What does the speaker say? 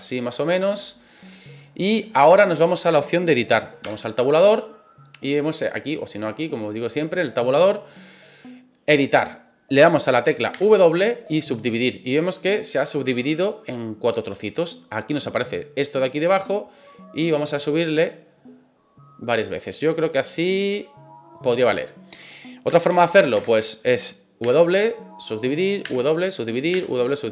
así más o menos. Y ahora nos vamos a la opción de editar. Vamos al tabulador y vemos aquí, o si no aquí, como digo siempre, el tabulador, editar. Le damos a la tecla W y subdividir. Y vemos que se ha subdividido en 4 trocitos. Aquí nos aparece esto de aquí debajo y vamos a subirle varias veces. Yo creo que así podría valer. Otra forma de hacerlo, pues, es W, subdividir, W, subdividir, W, subdividir.